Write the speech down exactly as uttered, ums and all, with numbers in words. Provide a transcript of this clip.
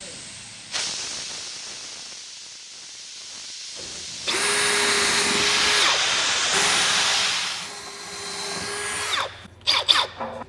(no speech)